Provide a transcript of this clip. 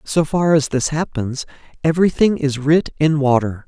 So far as this happens, everything is writ in water.